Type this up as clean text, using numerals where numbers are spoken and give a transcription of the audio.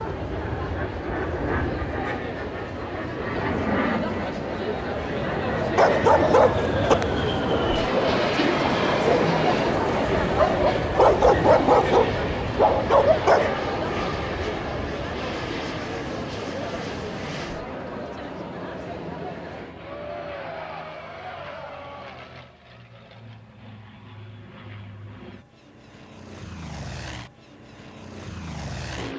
(no speech)